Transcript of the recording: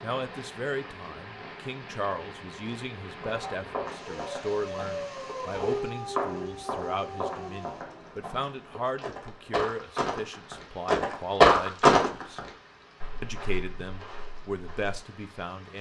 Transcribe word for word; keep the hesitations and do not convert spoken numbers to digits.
Now at this very time, King Charles was using his best efforts to restore learning by opening schools throughout his dominion, but found it hard to procure a sufficient supply of qualified teachers. Educated them were the best to be found